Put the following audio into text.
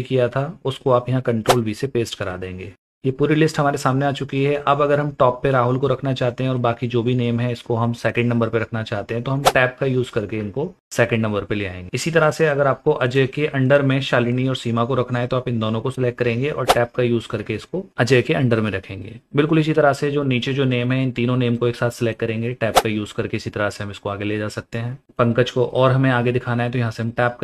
किया था उसको आप यहाँ कंट्रोल V से पेस्ट करा देंगे। ये पूरी लिस्ट हमारे सामने आ चुकी है। अब अगर हम टॉप पे राहुल को रखना चाहते हैं और बाकी जो भी नेम है इसको हम सेकंड नंबर पे रखना चाहते हैं तो हम टैब का यूज करके इनको सेकंड नंबर पे ले आएंगे। इसी तरह से अगर आपको अजय के अंडर में शालिनी और सीमा को रखना है तो आप इन दोनों को सिलेक्ट करेंगे और टैब का यूज करके इसको अजय के अंडर में रखेंगे। बिल्कुल इसी तरह से जो नीचे जो नेम है इन तीनों नेम को एक साथ सिलेक्ट करेंगे, टैब का यूज करके इसी तरह से हम इसको आगे ले जा सकते हैं। पंकज को और हमें आगे दिखाना है तो यहाँ से हम टैब